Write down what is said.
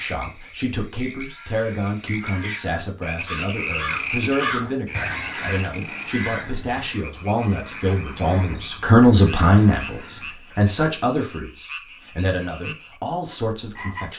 shop, she took capers, tarragon, cucumbers, sassafras, and other herbs preserved in vinegar. At another, she bought pistachios, walnuts, filberts, almonds, kernels of pineapples, and such other fruits. And at another, all sorts of confectionery.